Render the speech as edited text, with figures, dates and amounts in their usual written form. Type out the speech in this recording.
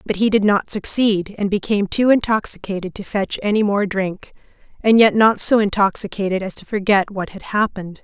But he did not succeed and became too intoxicated to fetch any more drink, and yet not so intoxicated as to forget what had happened.